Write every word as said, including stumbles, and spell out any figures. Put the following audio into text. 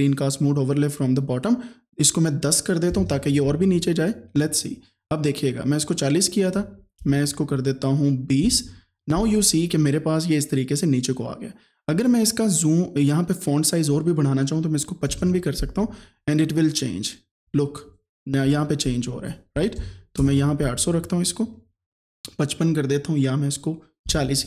Green cast mode overlay from the bottom, इसको मैं दस कर देता हूँ ताकि ये और भी नीचे जाए। लेट्स सी, अब देखिएगा मैं इसको चालीस किया था, मैं इसको कर देता हूँ बीस। नाउ यू सी कि मेरे पास ये इस तरीके से नीचे को आ गया। अगर मैं इसका जूम यहाँ पे फॉन्ट साइज और भी बढ़ाना चाहूँ तो मैं इसको पचपन भी कर सकता हूँ and it will change. Look यहाँ पे चेंज हो रहा है, राइट। तो मैं यहाँ पे आठ सौ रखता हूँ, इसको पचपन कर देता हूँ, या मैं इसको चालीस